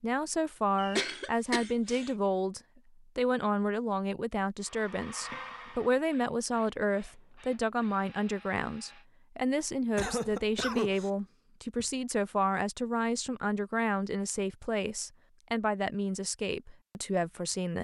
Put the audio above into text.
Now so far as had been digged of old, they went onward along it without disturbance. But where they met with solid earth, they dug a mine underground, and this in hopes that they should be able to proceed so far as to rise from underground in a safe place, and by that means escape. To have foreseen this.